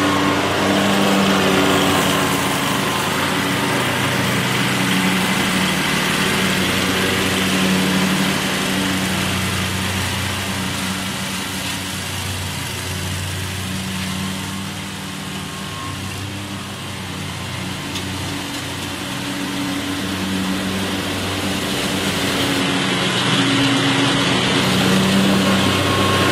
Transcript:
(no speech)